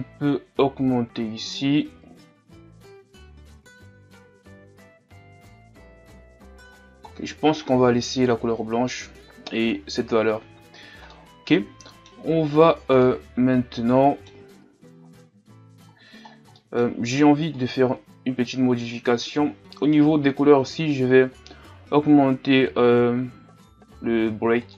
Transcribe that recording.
peut augmenter ici. Et je pense qu'on va laisser la couleur blanche et cette valeur. Ok, on va maintenant, j'ai envie de faire une petite modification au niveau des couleurs aussi. Je vais augmenter le break